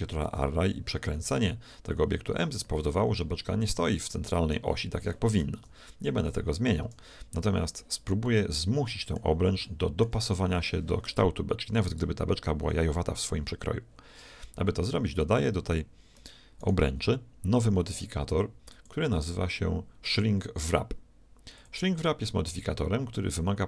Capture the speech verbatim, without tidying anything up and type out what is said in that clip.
trochę array i przekręcenie tego obiektu empty spowodowało, że beczka nie stoi w centralnej osi tak jak powinna. Nie będę tego zmieniał. Natomiast spróbuję zmusić tę obręcz do dopasowania się do kształtu beczki, nawet gdyby ta beczka była jajowata w swoim przekroju. Aby to zrobić, dodaję do tej obręczy nowy modyfikator, który nazywa się shrink wrap. Shrink wrap jest modyfikatorem, który wymaga